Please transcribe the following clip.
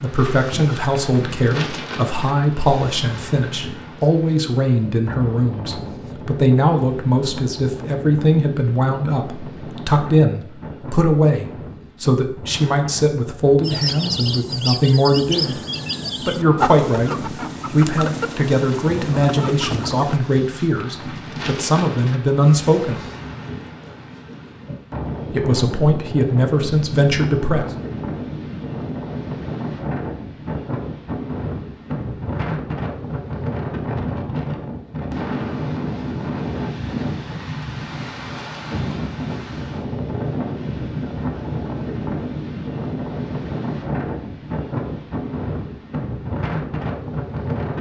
The perfection of household care, of high polish and finish, always reigned in her rooms, but they now looked most as if everything had been wound up, tucked in, put away, so that she might sit with folded hands and with nothing more to do. But you're quite right. We've had together great imaginations, often great fears, but some of them have been unspoken. It was a point he had never since ventured to press.